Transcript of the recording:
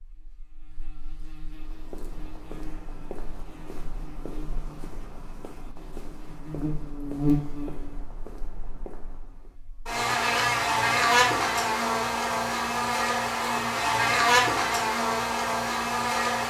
(no speech)